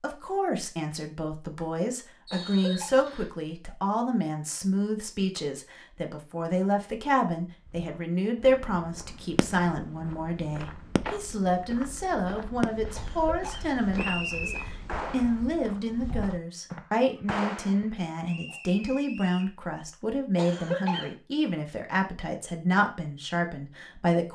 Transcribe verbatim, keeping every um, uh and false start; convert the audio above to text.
"Of course," answered both the boys, agreeing so quickly to all the man's smooth speeches that before they left the cabin they had renewed their promise to keep silent one more day. He slept in the cellar of one of its poorest tenement houses and lived in the gutters. A bright new tin pan and its daintily browned crust would have made them hungry, even if their appetites had not been sharpened by the